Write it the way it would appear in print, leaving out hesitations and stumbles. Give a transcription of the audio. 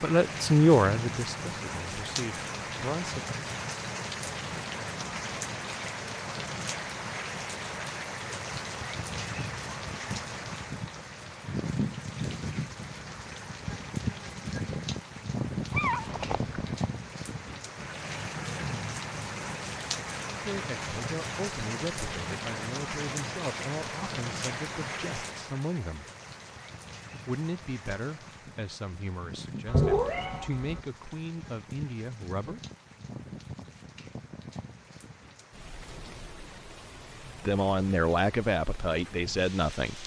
But let Signora, the despicable, receive twice a day. They are openly replicated by the military themselves and are often the subject of jests among them. Wouldn't it be better, as some humorists suggested, to make a Queen of India rubber? Them on their lack of appetite, they said nothing.